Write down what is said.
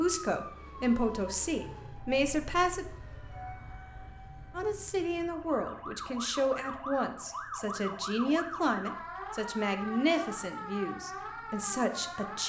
Cusco in Potosi may surpass it. Not a city in the world which can show at once such a genial climate, such magnificent views, and such a